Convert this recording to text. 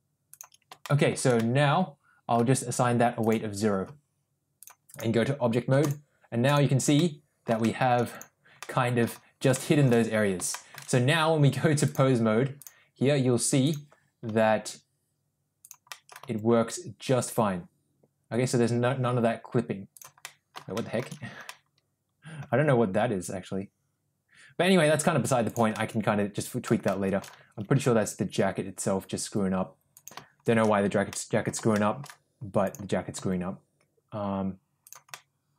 Okay, so now I'll just assign that a weight of 0 and go to object mode. And now you can see that we have kind of just hidden those areas. So now when we go to pose mode, here you'll see that it works just fine. Okay, so there's none of that clipping. Wait, what the heck? I don't know what that is actually. But anyway, that's kind of beside the point. I can kind of just tweak that later. I'm pretty sure that's the jacket itself just screwing up. Don't know why the jacket's screwing up, but the jacket's screwing up.